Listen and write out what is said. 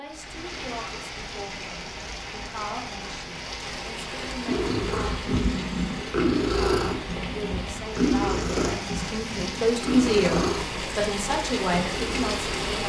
Placed in the office before him, the coronation, was given close to his ear, but in such a way that he could not see.